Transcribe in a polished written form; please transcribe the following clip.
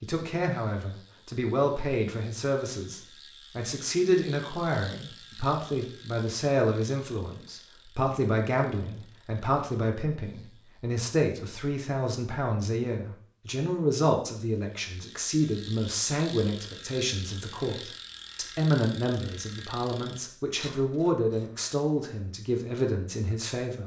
He took care, however, to be well paid for his services, and succeeded in acquiring, partly by the sale of his influence, partly by gambling, and partly by pimping, an estate of £3000 a year. The general result of the elections exceeded the most sanguine expectations of the court. Eminent members of the Parliaments which had rewarded and extolled him to give evidence in his favour.